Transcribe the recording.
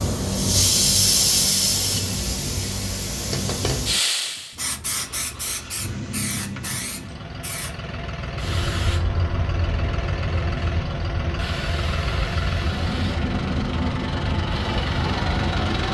(no speech)